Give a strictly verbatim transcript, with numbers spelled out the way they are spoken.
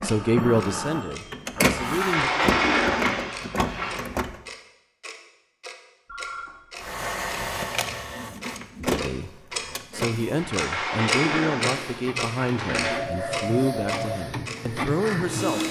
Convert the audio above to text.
So Gabriel descended, saluting. So he entered, and Gabriel locked the gate behind him and flew back to him, and throwing herself